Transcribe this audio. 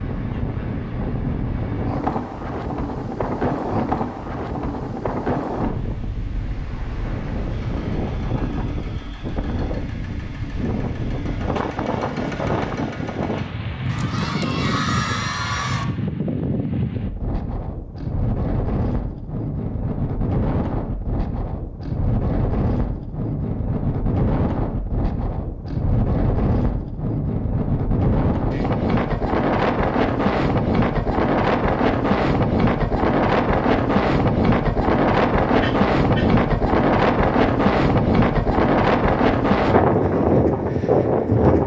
(no speech)